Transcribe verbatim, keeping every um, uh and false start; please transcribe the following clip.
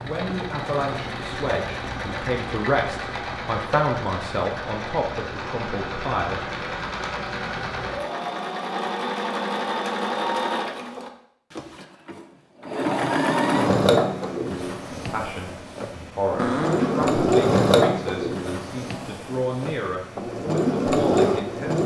When the avalanche swayed and came to rest, I found myself on top of the crumpled pile. Passion and horror trapped the creatures and seemed to draw nearer with the falling intense